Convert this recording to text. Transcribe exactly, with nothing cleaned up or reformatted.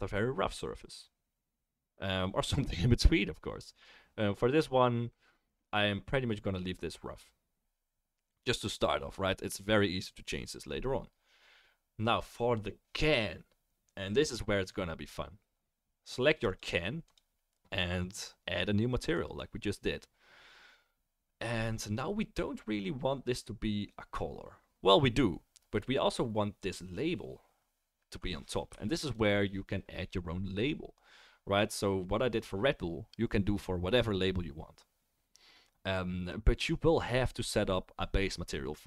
a very rough surface. Um, or something in between, of course. Uh, for this one, I am pretty much going to leave this rough. Just to start off, right? It's very easy to change this later on. Now for the can. And this is where it's going to be fun. Select your can and add a new material like we just did. And now we don't really want this to be a color. Well, we do, but we also want this label to be on top. And this is where you can add your own label, right? So what I did for Red Bull, you can do for whatever label you want. Um, but you will have to set up a base material